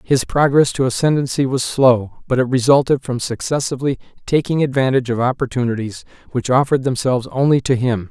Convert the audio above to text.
His progress to ascendancy was slow, but it resulted from successively taking advantage of opportunities which offered themselves only to him.